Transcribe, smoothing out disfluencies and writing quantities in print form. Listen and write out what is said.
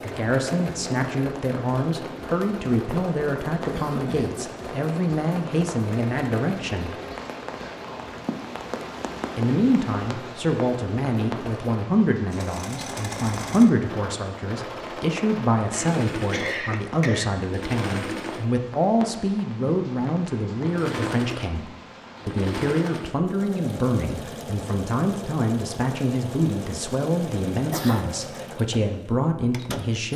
The garrison, snatching up their arms, hurried to repel their attack upon the gates, every man hastening in that direction. In the meantime, Sir Walter Manny, with 100 men-at-arms and 500 horse archers, issued by a sally port on the other side of the town, and with all speed rode round to the rear of the French camp, with the interior plundering and burning, and from time to time dispatching his booty to swell the immense mass which he had brought into his ship.